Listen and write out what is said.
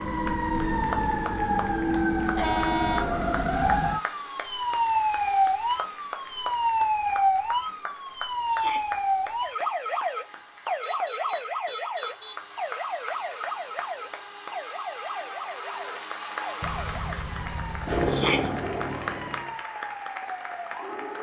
Shit!